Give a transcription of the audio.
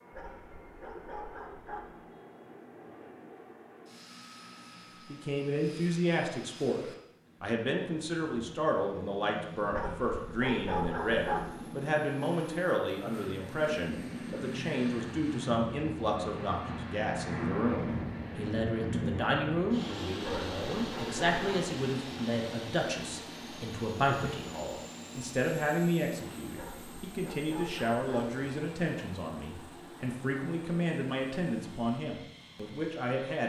Became an enthusiastic sport. I had been considerably startled when the lights burned first green and then red, but had been momentarily under the impression that the change was due to some influx of noxious gas into the room. He led her into the dining room, where we were alone, exactly as he would have led a duchess into a banqueting hall. Instead of having me executed, he continued to shower luxuries and attentions on me, and frequently commanded my attendance upon him, with which I had had